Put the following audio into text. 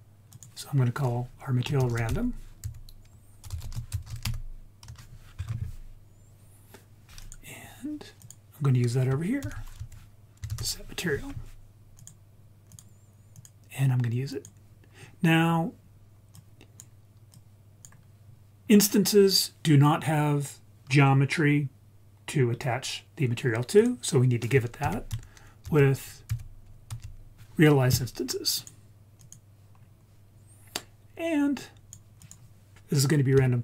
So I'm going to call our material random. And I'm going to use that over here. Set material. And I'm going to use it. Now, instances do not have geometry to attach the material to, so we need to give it that with realize instances. And this is going to be random